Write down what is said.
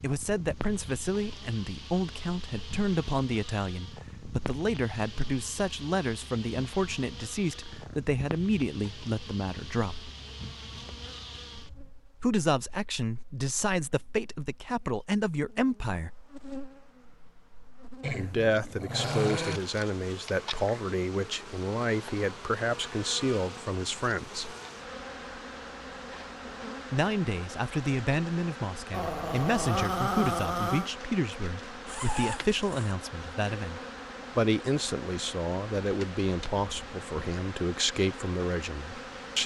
It was said that Prince Vasily and the old count had turned upon the Italian, but the later had produced such letters from the unfortunate deceased that they had immediately let the matter drop. Kutuzov's action decides the fate of the capital and of your empire. Death had exposed to his enemies that poverty which in life he had perhaps concealed from his friends. 9 days after the abandonment of Moscow, a messenger from Kutuzov reached Petersburg with the official announcement of that event. But he instantly saw that it would be impossible for him to escape from the regiment.